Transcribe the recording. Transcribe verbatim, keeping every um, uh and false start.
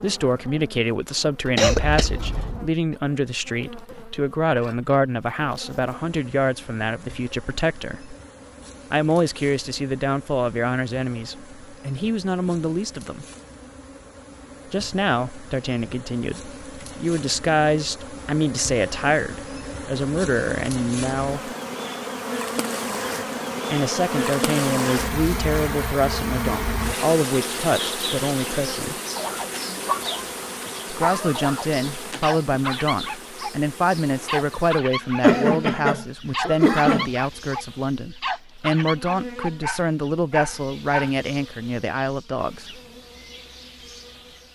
This door communicated with the subterranean passage leading under the street to a grotto in the garden of a house about a hundred yards from that of the future protector. I am always curious to see the downfall of your honor's enemies, and he was not among the least of them. Just now, D'Artagnan continued, you were disguised, I mean to say attired, as a murderer, and now... In a second, D'Artagnan made three terrible thrusts at Mordaunt, all of which touched, but only quickly. Groslow jumped in, followed by Mordaunt, and in five minutes they were quite away from that world of houses which then crowded the outskirts of London, and Mordaunt could discern the little vessel riding at anchor near the Isle of Dogs.